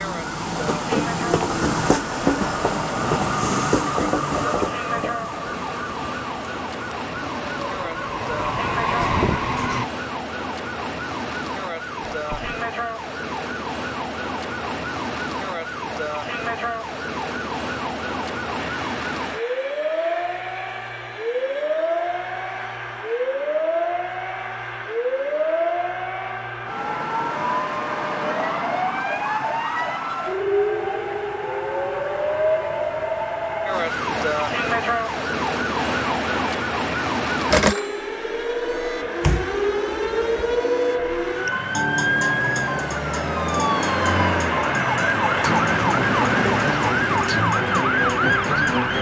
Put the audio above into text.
(no speech)